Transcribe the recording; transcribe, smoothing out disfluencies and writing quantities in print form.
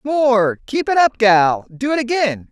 More! Keep it up, gal! Do it again!